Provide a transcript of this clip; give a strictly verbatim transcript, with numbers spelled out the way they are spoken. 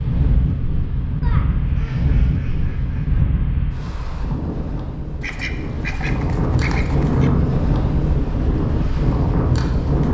(no speech)